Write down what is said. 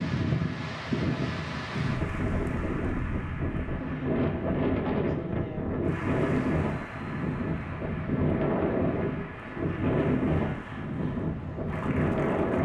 (no speech)